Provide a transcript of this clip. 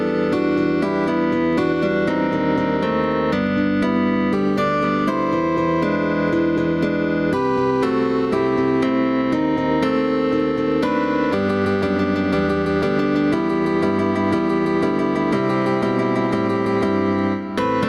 (no speech)